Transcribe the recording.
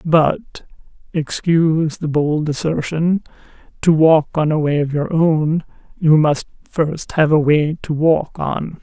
But, excuse the bold assertion, to walk on a way of your own, you must first have a way to walk on.